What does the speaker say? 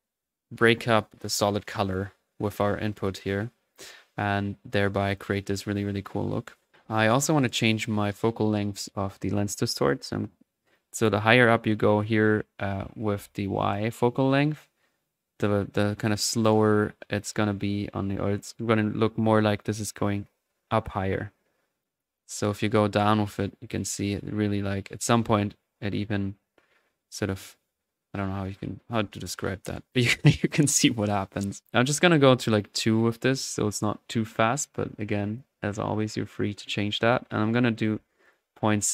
break up the solid color with our input here, and thereby create this really, really cool look. I also want to change my focal lengths of the lens distort. So the higher up you go here with the Y focal length, the kind of slower it's going to be or it's going to look more like this is going up higher. So if you go down with it, you can see it really, like, at some point it even sort of, I don't know how to describe that, but you can see what happens. I'm just going to go to like 2 with this, so it's not too fast, but again, as always, you're free to change that. And I'm going to do 0.6